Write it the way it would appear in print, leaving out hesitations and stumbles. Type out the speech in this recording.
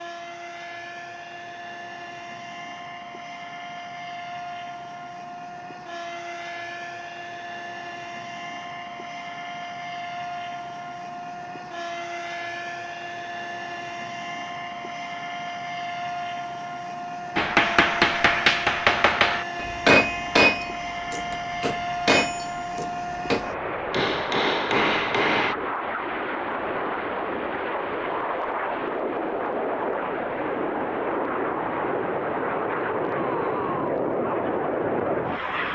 (no speech)